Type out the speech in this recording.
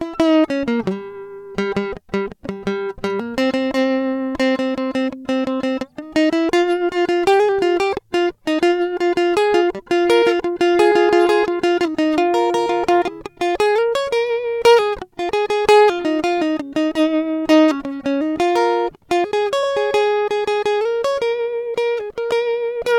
(no speech)